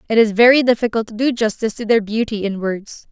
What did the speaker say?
It is very difficult to do justice to their beauty in words.